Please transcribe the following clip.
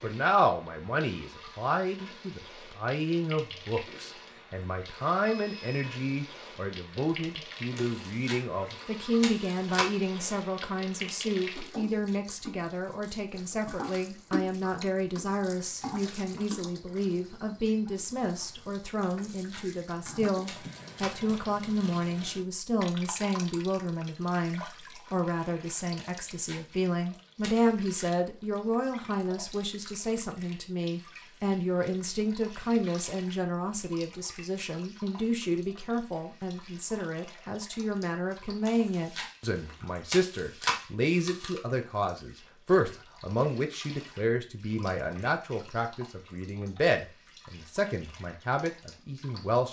But now my money is applied to the buying of books, and my time and energy are devoted to the reading of. The king began by eating several kinds of soup, either mixed together or taken separately. I am not very desirous, you can easily believe, of being dismissed or thrown into the Bastille. At 2 o'clock in the morning she was still in the same bewilderment of mind, or rather the same ecstasy of feeling. "Madame," he said, "your Royal Highness wishes to say something to me, and your instinctive kindness and generosity of disposition induce you to be careful and considerate as to your manner of conveying it." And my sister lays it to other causes, first, among which she declares to be my unnatural practice of reading in bed, and the second, my habit of eating Welsh